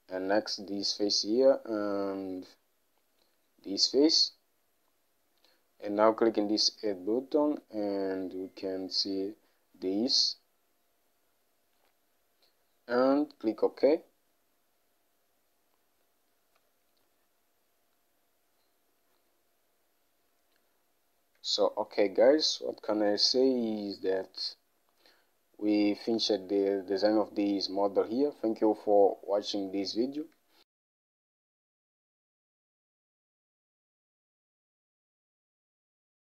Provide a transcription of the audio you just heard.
and next this face here and this face. And now clicking this add button, and we can see this, and click OK. So okay guys, what can I say is that we finished the design of this model here. Thank you for watching this video.